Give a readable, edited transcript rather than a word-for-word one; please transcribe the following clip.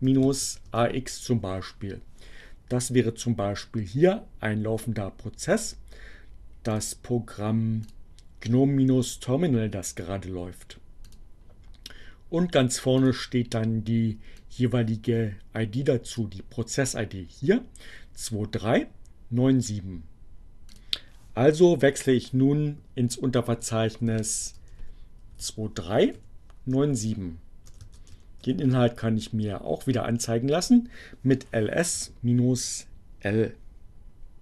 minus AX zum Beispiel. Das wäre zum Beispiel hier ein laufender Prozess, das Programm GNOME-Terminal, das gerade läuft. Und ganz vorne steht dann die jeweilige ID dazu, die Prozess-ID hier 2397. Also wechsle ich nun ins Unterverzeichnis 2397. Den Inhalt kann ich mir auch wieder anzeigen lassen mit ls-l.